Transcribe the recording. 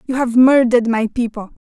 You have murdered my people.